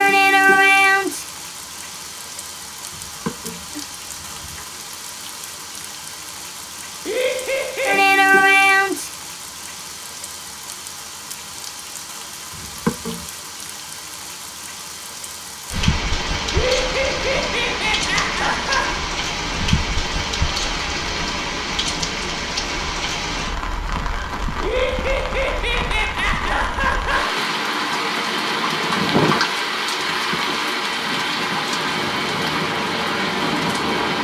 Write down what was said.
Turn it around. Turn it around.